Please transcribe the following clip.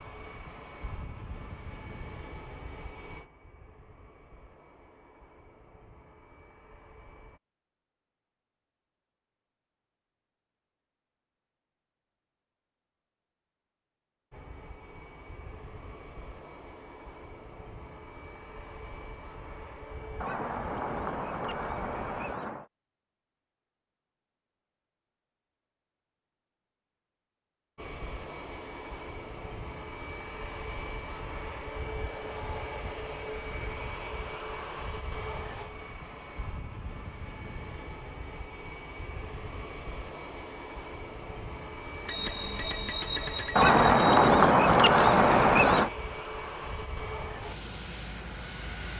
(no speech)